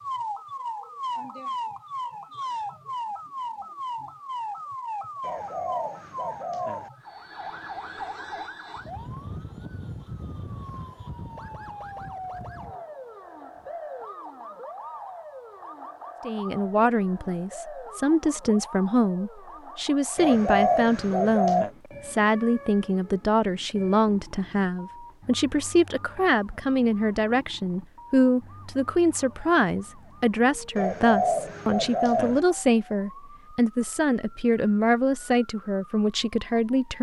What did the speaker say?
Staying in a watering place, some distance from home, she was sitting by a fountain alone, sadly thinking of the daughter she longed to have, when she perceived a crab coming in her direction, who, to the queen's surprise, addressed her thus. When she felt a little safer, and the sun appeared a marvelous sight to her from which she could hardly turn